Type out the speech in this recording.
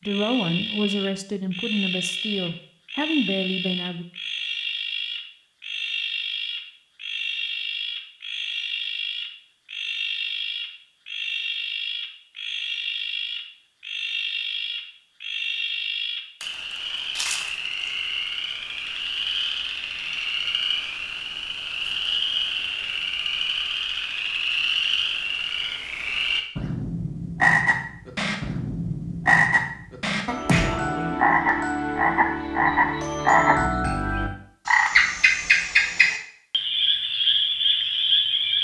The Rowan was arrested and put in a Bastille, having barely been able.